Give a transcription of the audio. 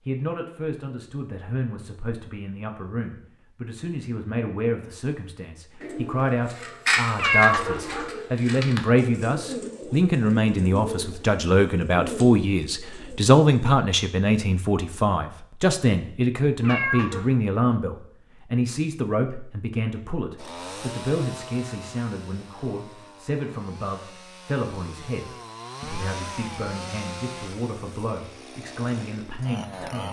He had not at first understood that Herne was supposed to be in the upper room, but as soon as he was made aware of the circumstance, he cried out, "Ah, dastards, have you let him brave you thus?" Lincoln remained in the office with Judge Logan about 4 years, dissolving partnership in 1845. Just then, it occurred to Matt B to ring the alarm bell, and he seized the rope and began to pull it, but the bell had scarcely sounded when the cord, severed from above, fell upon his head. He put out his big bony hand as if to ward off a blow, exclaiming in the pain,